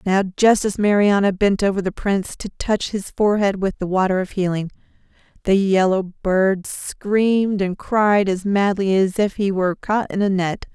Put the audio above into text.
Now, just as Mariana bent over the prince to touch his forehead with the water of healing, the yellow bird screamed and cried as madly as if he were caught in a net.